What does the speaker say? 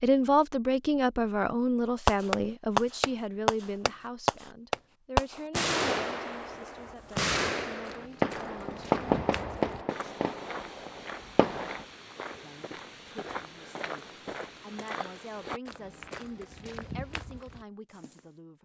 It involved the breaking up of our own little family, of which she had really been the house band, the return of my aunt and her sisters at bedtime, and my going to bed among strange quitting her sleep. And Mademoiselle brings us in this room every single time we come to the Louvre.